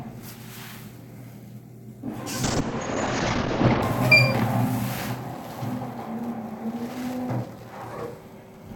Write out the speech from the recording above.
(no speech)